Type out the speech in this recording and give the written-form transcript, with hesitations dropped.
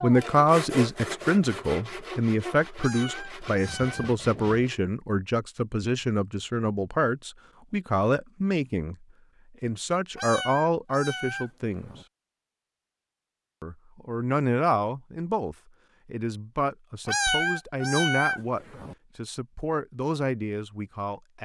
When the cause is extrinsical, and the effect produced by a sensible separation or juxtaposition of discernible parts, we call it making. And such are all artificial things, or none at all in both. It is but a supposed I know not what to support those ideas we call